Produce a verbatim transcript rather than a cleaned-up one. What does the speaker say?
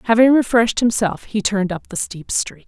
Having refreshed himself, he turned up the steep street.